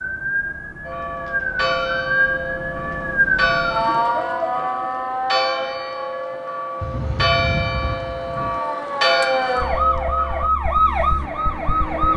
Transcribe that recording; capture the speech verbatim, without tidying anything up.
(no speech)